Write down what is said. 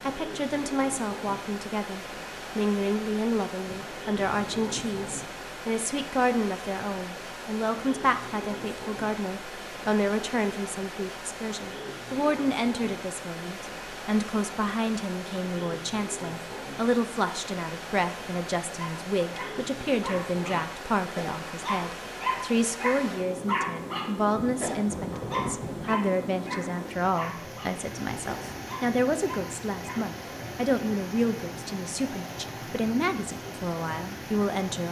I pictured them to myself walking together, lingeringly and lovingly, under arching trees, in a sweet garden of their own, and welcomed back by their faithful gardener on their return from some brief excursion. The warden entered at this moment, and close behind him came the Lord Chancellor, a little flushed and out of breath, and adjusting his wig, which appeared to have been dragged partly off his head. 80 years and 10, baldness and spectacles have their advantages after all, I said to myself. Now there was a ghost last month. I don't mean a real ghost in the supernatural, but in a magazine. For a while, you will enter